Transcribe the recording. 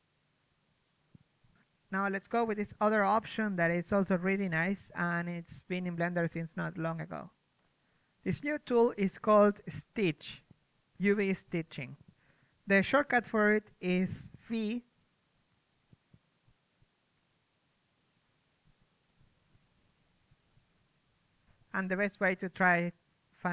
Now let's go with this other option that is also really nice, and it's been in Blender since not long ago. This new tool is called Stitch, UV Stitching. The shortcut for it is V, and the best way to try